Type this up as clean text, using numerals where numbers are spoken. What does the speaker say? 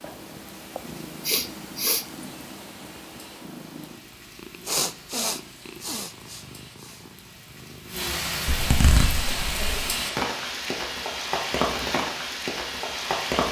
(no speech)